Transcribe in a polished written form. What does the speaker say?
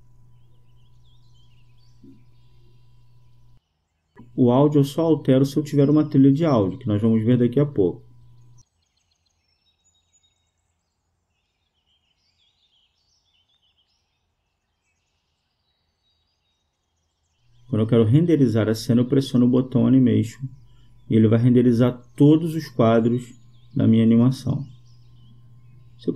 O áudio eu só altero se eu tiver uma trilha de áudio, que nós vamos ver daqui a pouco. Quando eu quero renderizar a cena, eu pressiono o botão Animation e ele vai renderizar todos os quadros da minha animação.